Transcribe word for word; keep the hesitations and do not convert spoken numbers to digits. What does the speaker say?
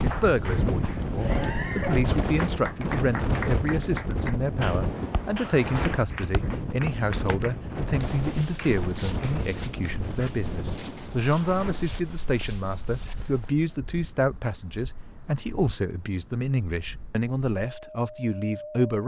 If burglars brought uniform, the police would be instructed to render them every assistance in their power and to take into custody any householder attempting to interfere with them in the execution of their business. The gendarme assisted the station master to abuse the two stout passengers, and he also abused them in English. Turning on the left after you leave Ober